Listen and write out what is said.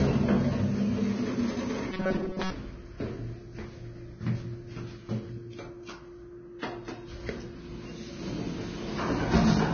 (no speech)